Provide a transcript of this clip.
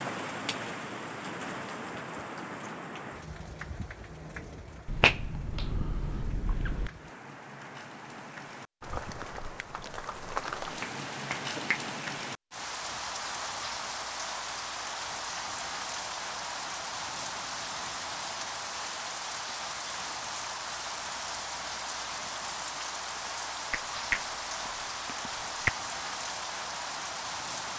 (no speech)